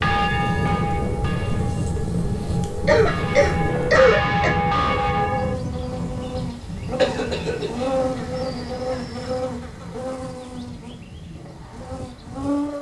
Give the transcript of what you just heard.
(no speech)